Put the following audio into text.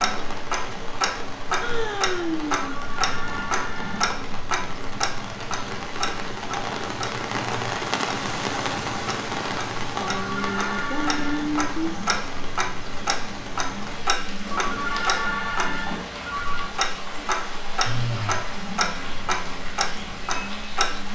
(no speech)